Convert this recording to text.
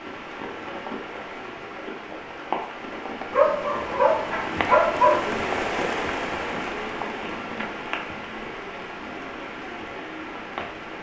(no speech)